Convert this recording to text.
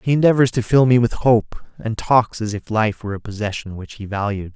He endeavors to fill me with hope and talks as if life were a possession which he valued.